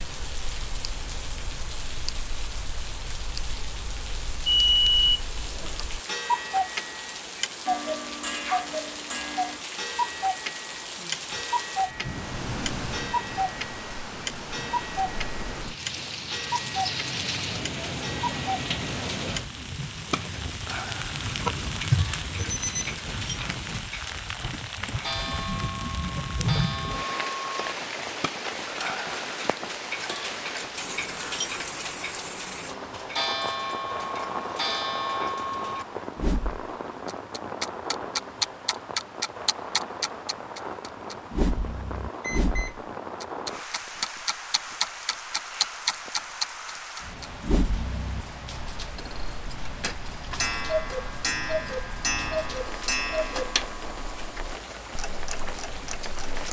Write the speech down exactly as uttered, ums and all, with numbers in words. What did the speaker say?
(no speech)